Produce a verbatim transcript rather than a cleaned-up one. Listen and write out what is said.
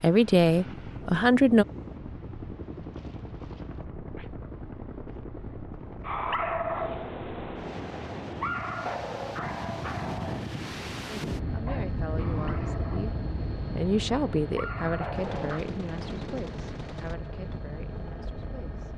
Every day, a hundred no- A merry fellow you are, said he, and you shall be the Abbot of Canterbury in your master's place. Abbot of Canterbury in your master's place.